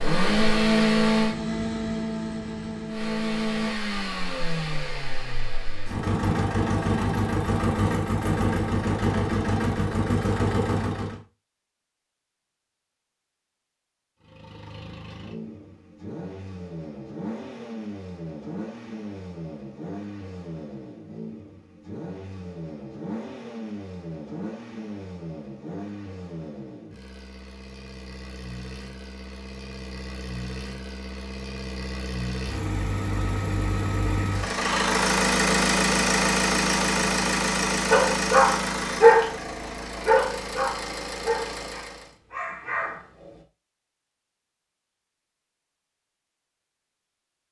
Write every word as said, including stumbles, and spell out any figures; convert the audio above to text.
(no speech)